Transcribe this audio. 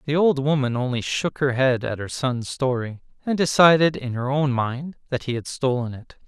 The old woman only shook her head at her son's story and decided in her own mind that he had stolen it.